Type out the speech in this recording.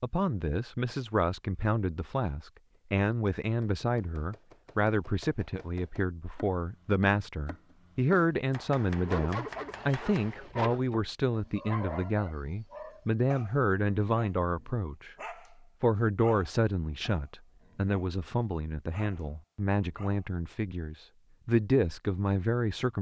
Upon this Mrs. Rusk impounded the flask, and, with Anne beside her, rather precipitately appeared before the master. He heard and summoned Madame. I think, while we were still at the end of the gallery, Madame heard and divined our approach, for her door suddenly shut, and there was a fumbling at the handle, magic lantern figures, the disc of my very circumstances